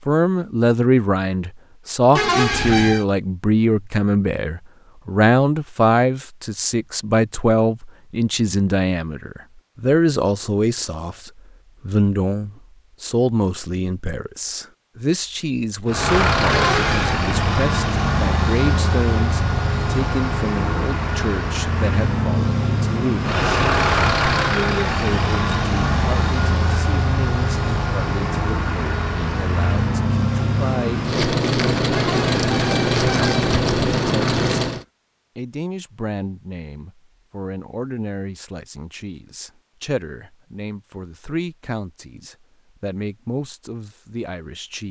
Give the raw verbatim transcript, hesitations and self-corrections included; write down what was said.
Firm, leathery rind, soft interior like brie or camembert, round five to six by twelve inches in diameter. There is also a soft Vendôme, sold mostly in Paris. This cheese was so called because it was pressed by gravestones taken from an old church that had fallen into ruins. Peculiar flavors due partly to the seasonings and partly to the fruit being allowed to putrefy. A Danish brand name for an ordinary slicing cheese. Cheddar, named for the three counties that make most of the Irish cheese.